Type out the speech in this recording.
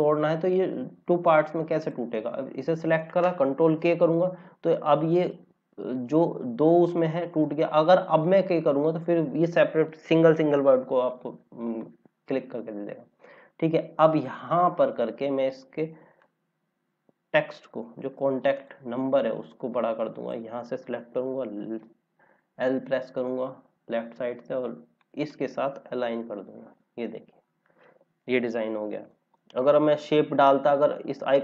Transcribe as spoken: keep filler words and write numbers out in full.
तोड़ना है तो ये टू पार्ट्स में कैसे टूटेगा। अब इसे सिलेक्ट करा, कंट्रोल के करूंगा तो अब ये जो दो उसमें है टूट गया। अगर अब मैं के करूंगा तो फिर ये सेपरेट सिंगल सिंगल वर्ड को आपको क्लिक करके दे देगा। ठीक है, अब यहाँ पर करके मैं इसके टेक्स्ट को जो कॉन्टैक्ट नंबर है उसको बड़ा कर दूंगा। यहाँ से सिलेक्ट करूंगा, एल प्रेस करूंगा लेफ्ट साइड से और इसके साथ अलाइन कर दूंगा। ये देखिए ये डिजाइन हो गया। अगर मैं शेप डालता, अगर इस